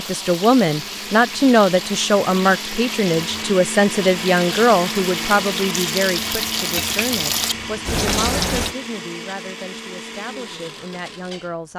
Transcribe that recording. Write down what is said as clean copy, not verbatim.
just a woman, not to know that to show a marked patronage to a sensitive young girl who would probably be very quick to discern it was to demolish her dignity rather than to establish it in that young girl's